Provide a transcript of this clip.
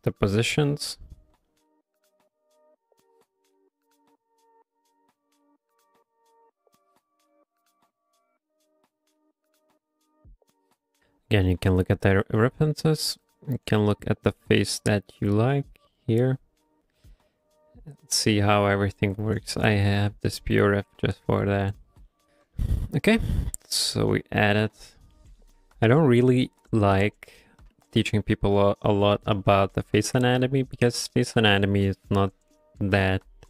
the positions. Again, you can look at the references. You can look at the face that you like here. Let's see how everything works. I have this PureRef just for that. Okay, so we added. I don't really like teaching people a lot about the face anatomy because face anatomy is not that